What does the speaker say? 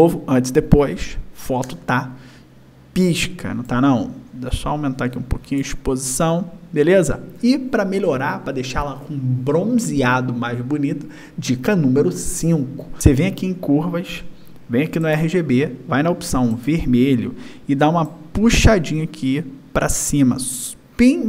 Antes e depois, foto tá pisca, não tá não? Deixa eu só aumentar aqui um pouquinho a exposição, beleza? E para melhorar, para deixar ela com um bronzeado mais bonito, dica número 5. Você vem aqui em curvas, vem aqui no RGB, vai na opção vermelho e dá uma puxadinha aqui para cima, bem